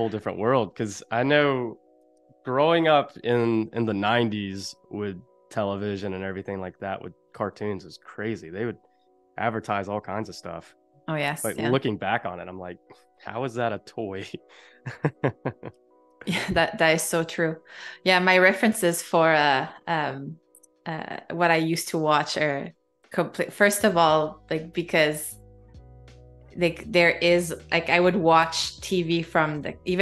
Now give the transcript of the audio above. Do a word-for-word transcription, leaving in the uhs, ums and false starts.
whole different world, because I know growing up in in the nineties with television and everything like that with cartoons was crazy. They would advertise all kinds of stuff. Oh yes. But yeah. Looking back on it, I'm like, how is that a toy? Yeah, that that is so true. Yeah, my references for uh um uh what I used to watch are complete. First of all, like because like there is like I would watch T V from the even